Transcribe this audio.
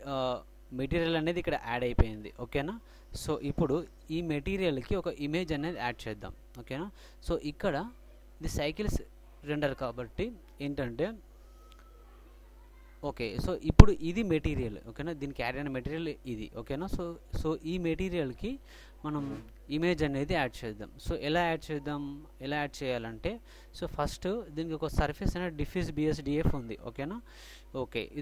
Material అనేది ఇక్కడ add అయిపోయింది. ఓకేనా, సో ఇప్పుడు ఈ మెటీరియల్కి ఒక ఇమేజ్ అనేది యాడ్ చేద్దాం. ఓకేనా, సో ఇక్కడ ఇది సైకిల్స్ రెండర్ కాబట్టి ఏంటంటే ఓకే, సో ఇప్పుడు ఇది మెటీరియల్. ఓకేనా, దీనికి యాడ్ అయిన మెటీరియల్ ఇది. ఓకేనా, సో ఈ మెటీరియల్కి మనం ఇమేజ్ అనేది యాడ్ చేద్దాం. సో ఎలా యాడ్ చేయాలంటే సో ఫస్ట్ దీనికి ఒక సర్ఫేస్ అనేది డిఫ్యూజ్ BSDF ఉంది. ఓకేనా, ఓకే